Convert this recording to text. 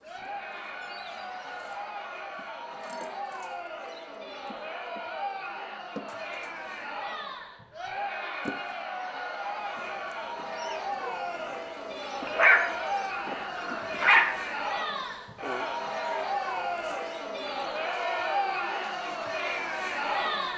Mm.